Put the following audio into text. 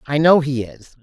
I know he is.